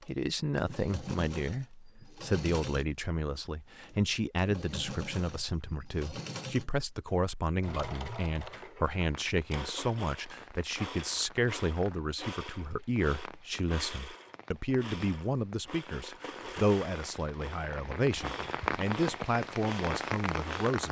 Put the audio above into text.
"It is nothing, my dear," said the old lady tremulously, and she added the description of a symptom or two. She pressed the corresponding button, and, her hand shaking so much that she could scarcely hold the receiver to her ear, she listened. It appeared to be one of the speakers, though at a slightly higher elevation, and this platform was hung with roses.